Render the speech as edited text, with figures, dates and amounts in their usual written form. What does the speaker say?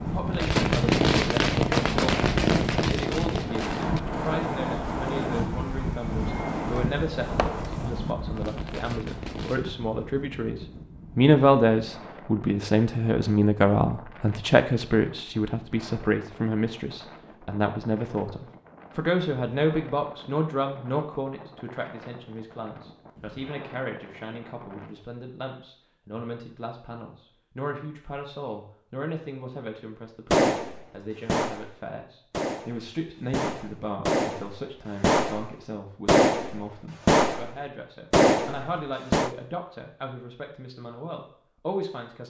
population of other people that came from Scotland. Nearly all these people comprised nomads, many of those wandering families who were never settled in particular spots on the left of the Amazon or its smaller tributaries. Mina Valdez would be the same to her as Mina Garral, and to check her spirits she would have to be separated from her mistress, and that was never thought of. Fragoso had no big box, nor drum, nor cornet to attract the attention of his clients, not even a carriage of shining copper with resplendent lamps and ornamented glass panels, nor a huge parasol, nor anything whatever to impress the public, as they generally have at fairs. They were stripped naked to the bark until such time as the bark itself was stripped from off them. A hairdresser, and I hardly like to say a doctor, out of respect to Mr. Manuel, always finds